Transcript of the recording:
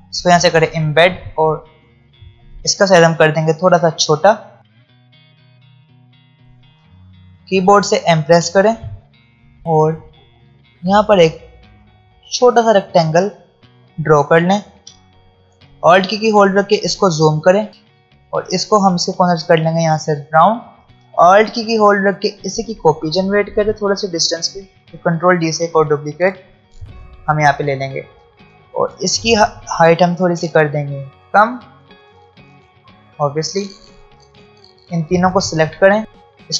इसको यहाँ से करें एम्बेड और इसका साइज हम कर देंगे थोड़ा सा छोटा। कीबोर्ड से M प्रेस करें और यहाँ पर एक छोटा सा रेक्टेंगल ड्रॉ कर लें। ऑल्ट की होल्ड रख के इसको जूम करें और इसको हम से कॉर्नर कर लेंगे यहाँ से राउंड। ऑल्ट की होल्ड रख के इसी की कॉपी जनरेट करें थोड़ा सा डिस्टेंस पे, तो कंट्रोल D से एक और डुप्लीकेट हम यहाँ पे ले लेंगे और इसकी हाइट हम थोड़ी सी कर देंगे कम। ऑब्वियसली इन तीनों को सिलेक्ट करें, इस